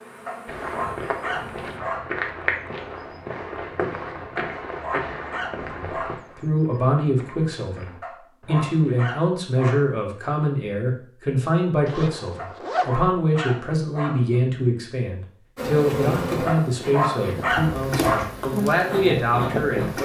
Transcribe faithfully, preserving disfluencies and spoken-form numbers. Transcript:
Through a body of quicksilver, into an ounce measure of common air confined by quicksilver, upon which it presently began to expand, till it occupied the space of two ounces. I'll gladly adopt her and